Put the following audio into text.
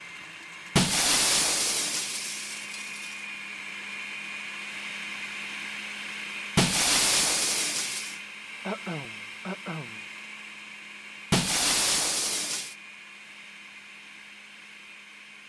(no speech)